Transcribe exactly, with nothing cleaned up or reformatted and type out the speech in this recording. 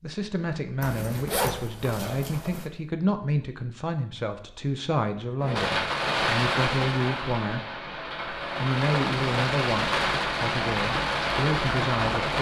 The systematic manner in which this was done made me think that he could not mean to confine himself to two sides of London. And you've got all you require, and you know that you will never want, what of all, he opened his eyes at